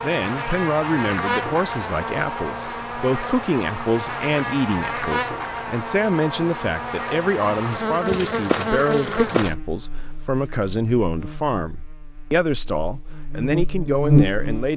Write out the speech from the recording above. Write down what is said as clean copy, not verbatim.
Then Penrod remembered that horses like apples, both cooking apples and eating apples, and Sam mentioned the fact that every autumn his father received a barrel of cooking apples from a cousin who owned a farm. The other stall, and then he can go in there and lay